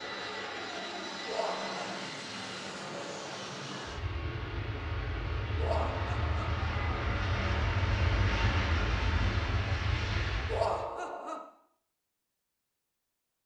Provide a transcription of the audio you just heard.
(no speech)